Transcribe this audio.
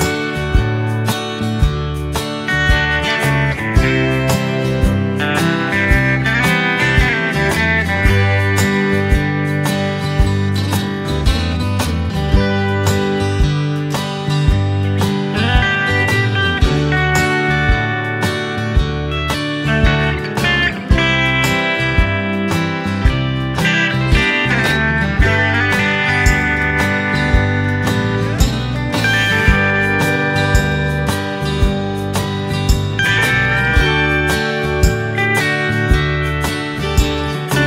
(no speech)